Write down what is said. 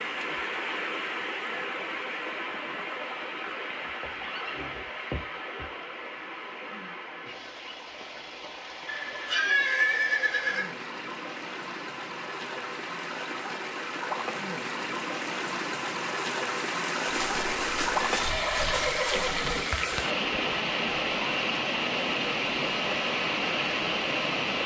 (no speech)